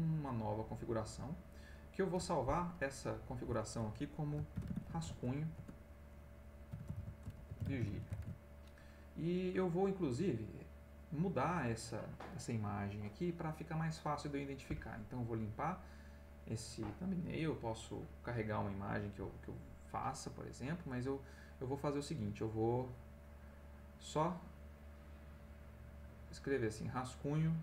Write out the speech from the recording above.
uma nova configuração, que eu vou salvar essa configuração aqui como rascunho Virgílio. E eu vou, inclusive, mudar essa imagem aqui para ficar mais fácil de eu identificar. Então eu vou limpar esse thumbnail, eu posso carregar uma imagem que eu faça, por exemplo, mas eu vou fazer o seguinte, eu vou só escrever assim, rascunho